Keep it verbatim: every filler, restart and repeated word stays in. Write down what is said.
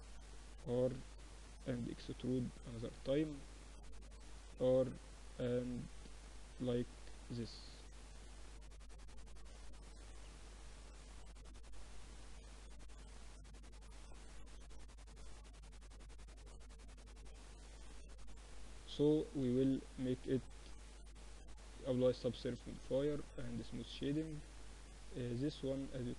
R and extrude another time, R and like this. So we will make it apply subsurface modifier and smooth shading. Uh, this one, as you